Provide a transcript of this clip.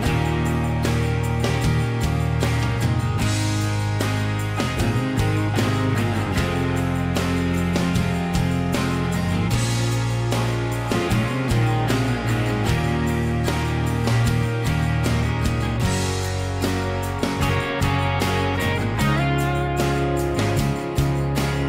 (no speech)